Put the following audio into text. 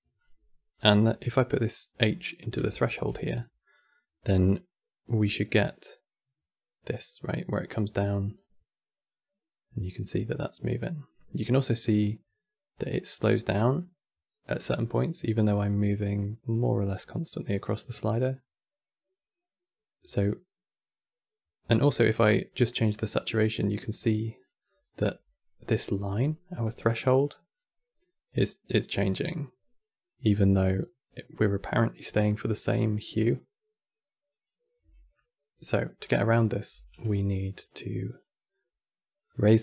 And if I put this H into the threshold here, then we should get this, right, where it comes down, and you can see that that's moving. You can also see that it slows down at certain points, even though I'm moving more or less constantly across the slider. So, and also if I just change the saturation, you can see that this line, our threshold, is changing, even though we're apparently staying for the same hue. So to get around this, we need to raise